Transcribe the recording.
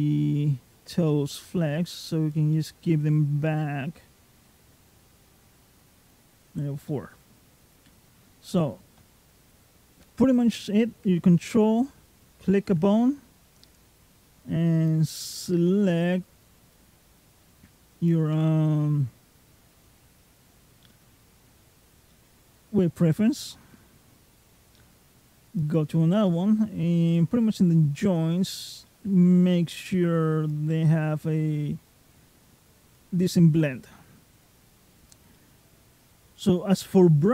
the toes flexed, so we can just give them back. Level 4. So pretty much it. You control, click a bone, and select your weight preference. Go to another one, and pretty much in the joints, make sure they have a decent blend. So as for